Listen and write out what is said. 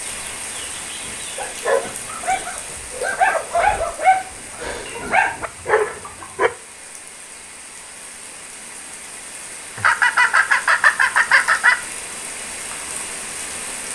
(no speech)